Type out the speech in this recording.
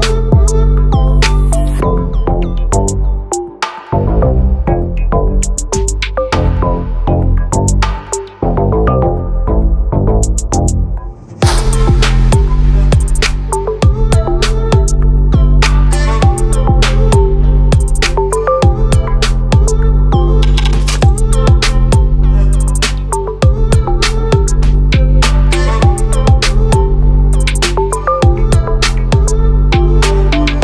(no speech)